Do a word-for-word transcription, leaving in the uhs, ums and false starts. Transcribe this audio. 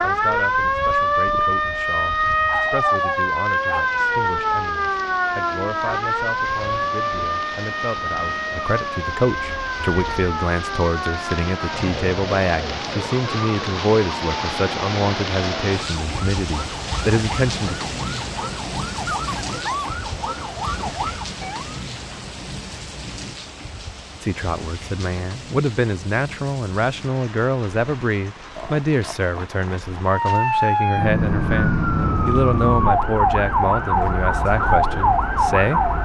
comes got up in a special great coat and shawl, expressly to do honor to that distinguished eminence, had glorified myself upon it a good deal, and had felt that I was a credit to the coach. Mister Wickfield glanced towards her, sitting at the tea table by Agnes. He seemed to me to avoid his look with such unwonted hesitation and timidity, that his attention to See, Trotwood, said my aunt, would have been as natural and rational a girl as ever breathed. My dear sir, returned Missus Markleham, shaking her head at her fan, you little know my poor Jack Maldon when you ask that question. Say?